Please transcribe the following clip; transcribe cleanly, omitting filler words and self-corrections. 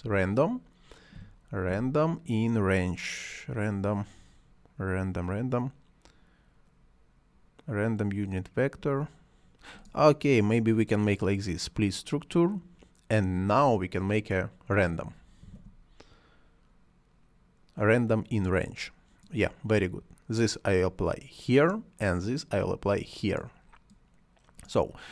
random in range, random unit vector. Okay, maybe we can make like this, split structure, and now we can make a random in range. Yeah, very good. This I apply here, and this I will apply here. So